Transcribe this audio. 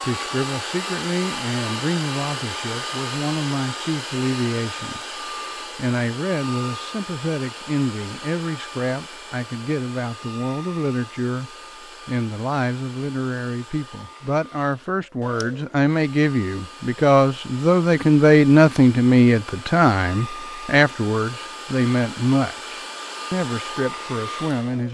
To scribble secretly and dream of authorship was one of my chief alleviations, and I read with a sympathetic envy every scrap I could get about the world of literature and the lives of literary people. But our first words I may give you, because though they conveyed nothing to me at the time, afterwards they meant much. Never stripped for a swim in his